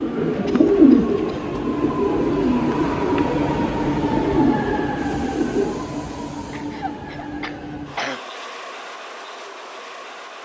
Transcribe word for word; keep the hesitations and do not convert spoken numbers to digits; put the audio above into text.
(no speech)